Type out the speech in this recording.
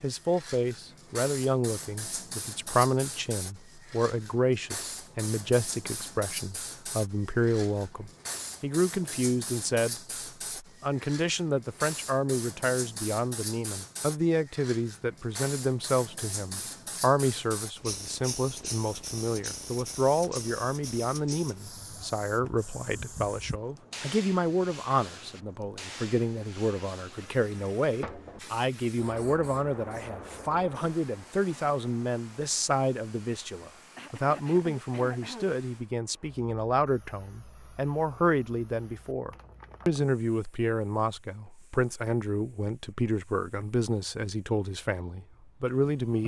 His full face, rather young-looking, with its prominent chin, wore a gracious and majestic expression of imperial welcome. He grew confused and said, "On condition that the French army retires beyond the Niemen." Of the activities that presented themselves to him, army service was the simplest and most familiar. "The withdrawal of your army beyond the Niemen, sire," replied Balashov. "I give you my word of honor," said Napoleon, forgetting that his word of honor could carry no weight. "I give you my word of honor that I have 530,000 men this side of the Vistula." Without moving from where he stood, he began speaking in a louder tone and more hurriedly than before. After his interview with Pierre in Moscow, Prince Andrew went to Petersburg on business, as he told his family, but really to meet